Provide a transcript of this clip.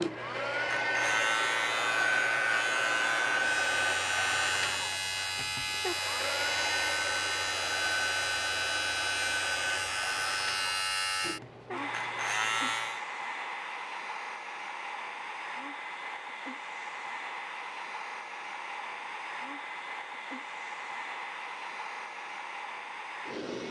(no speech)